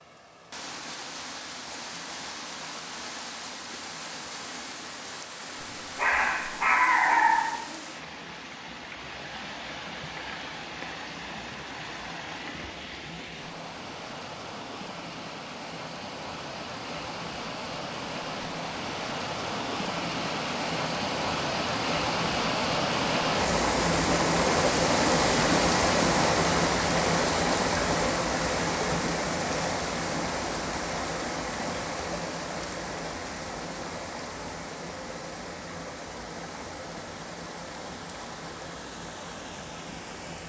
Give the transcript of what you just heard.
(no speech)